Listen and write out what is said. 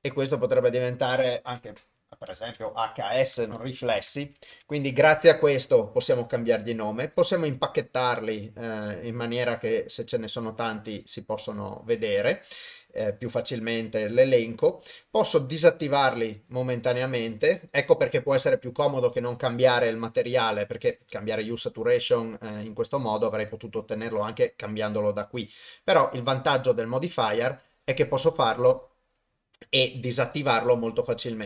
e questo potrebbe diventare anche, per esempio, HS non riflessi. Quindi grazie a questo possiamo cambiargli nome, possiamo impacchettarli in maniera che se ce ne sono tanti si possono vedere più facilmente l'elenco. Posso disattivarli momentaneamente, ecco perché può essere più comodo che non cambiare il materiale, perché cambiare Hue Saturation in questo modo avrei potuto ottenerlo anche cambiandolo da qui, però il vantaggio del modifier è che posso farlo e disattivarlo molto facilmente.